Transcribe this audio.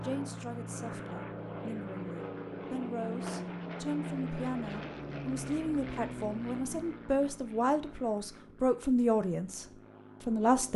Jane strutted softly, lingeringly, then rose, turned from the piano, and was leaving the platform when a sudden burst of wild applause broke from the audience. From the last